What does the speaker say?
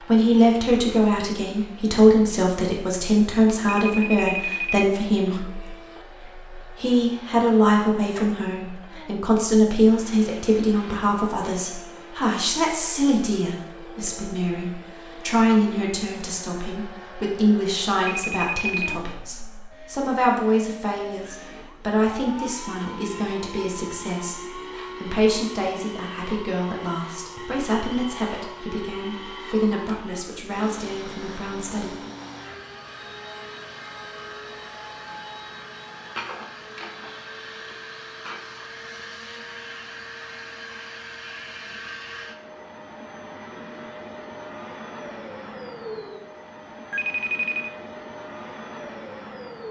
When he left her to go out again, he told himself that it was 10 times harder for her than for him. He had a life away from home, and constant appeals to his activity on behalf of others. "Hush, that's silly, dear," whispered Mary, trying in her turn to stop him, with English shyness about tender topics. "Some of our boys are failures, but I think this one is going to be a success, and Patient Daisy a happy girl at last. Brace up and let's have it," he began, with an abruptness which roused Daniel from a brown study.